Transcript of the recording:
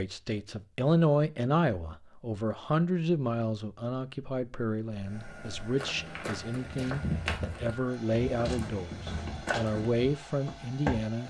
states of Illinois and Iowa, over hundreds of miles of unoccupied prairie land, as rich as anything that ever lay out of doors. On our way from Indiana